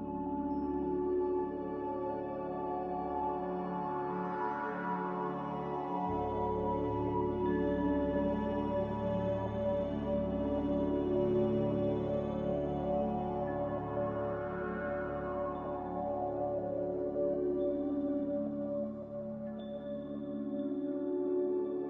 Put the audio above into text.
(no speech)